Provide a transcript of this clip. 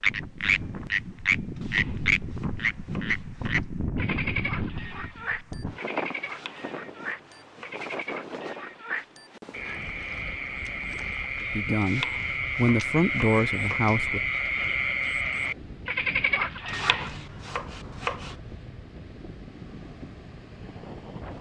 Begun when the front doors of the house were